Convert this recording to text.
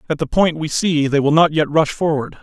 At the point we see, they will not yet rush forward.